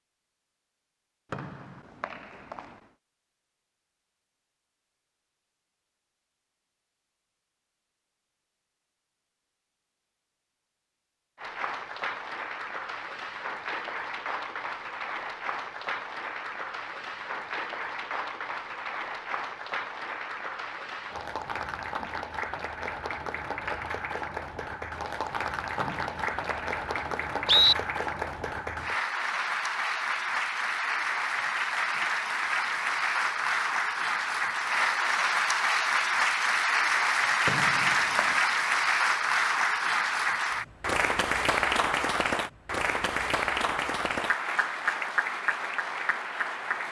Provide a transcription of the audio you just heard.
(no speech)